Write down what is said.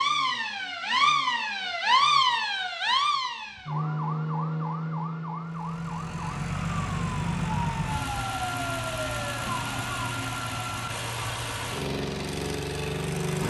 (no speech)